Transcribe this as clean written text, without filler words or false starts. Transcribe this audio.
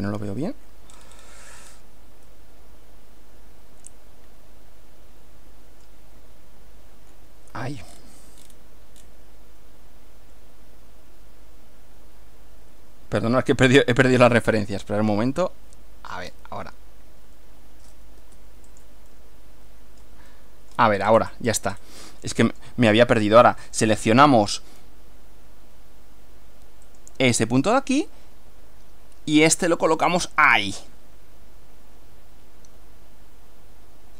No lo veo bien. Ahí. Perdona, es que he perdido las referencias. Espera un momento. A ver, ahora. A ver, ahora, ya está. Es que me había perdido. Ahora, seleccionamos este punto de aquí y este lo colocamos ahí.